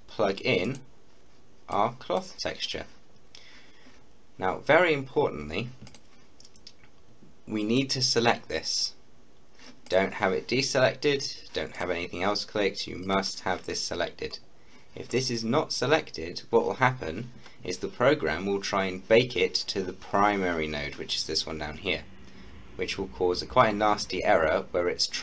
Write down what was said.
plug in our cloth texture. Now, very importantly, we need to select this. Don't have it deselected, don't have anything else clicked, you must have this selected. If this is not selected, what will happen is the program will try and bake it to the primary node, which is this one down here, which will cause quite a nasty error where it's